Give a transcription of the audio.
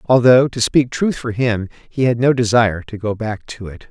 although, to speak truth for him, he had no desire to go back to it.